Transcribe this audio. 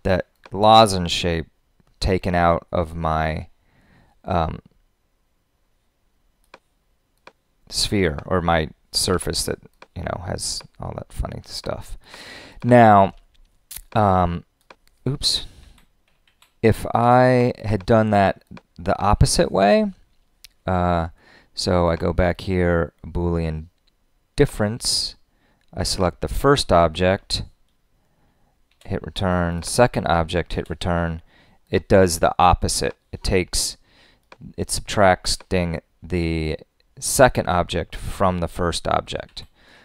that lozenge shape taken out of my sphere, or my surface that, you know, has all that funny stuff. Now, oops, if I had done that the opposite way, so I go back here, Boolean difference, I select the first object, hit return, second object, hit return, it does the opposite. It subtracts the second object from the first object.